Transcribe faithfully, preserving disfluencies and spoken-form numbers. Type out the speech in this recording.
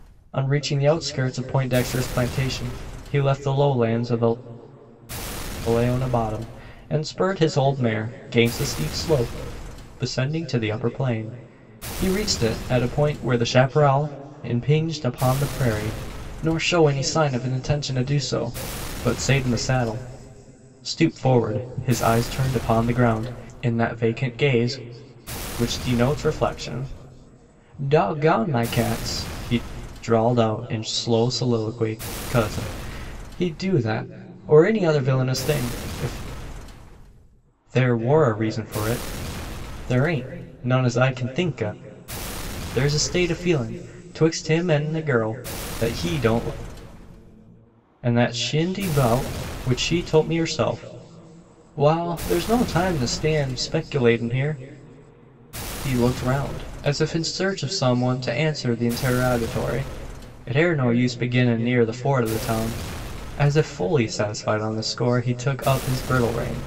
On reaching the outskirts of Poindexter's plantation, he left the lowlands of the Leona bottom, and spurred his old mare gainst the steep slope descending to the upper plain. He reached it at a point where the chaparral impinged upon the prairie, nor show any sign of an intention to do so, but sate in the saddle, stooped forward, his eyes turned upon the ground, in that vacant gaze which denotes reflection. "Doggone my cats," he drawled out in slow soliloquy, "cousin, he'd do that, or any other villainous thing, if there war a reason for it. There ain't none as I can think o'. There's a state of feeling twixt him and the girl that he don't like, and that shindy bout which she told me herself. Wall, there's no time to stand speculating here." He looked round, as if in search of some one to answer the interrogatory. It air no use beginning near the fort of the town. As if fully satisfied on this score, he took up his bridle rein,